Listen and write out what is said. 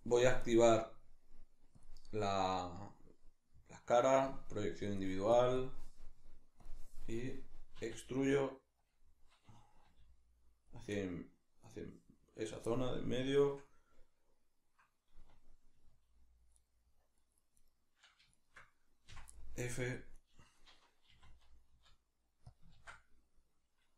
voy a activar las caras, proyección individual y extruyo hacia esa zona del medio. F.